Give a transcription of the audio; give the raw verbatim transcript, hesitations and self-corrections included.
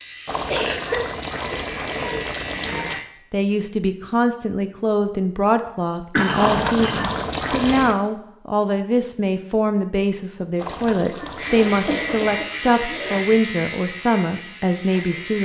They used to be constantly clothed in broadcloth in all seasons, but now, although this may form the basis of their toilet, they must select stuffs for winter or summer as may be suitable.